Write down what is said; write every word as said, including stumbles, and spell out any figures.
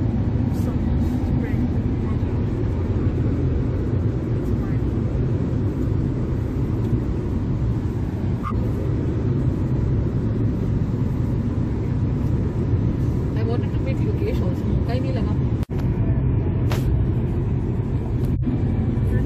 (no speech)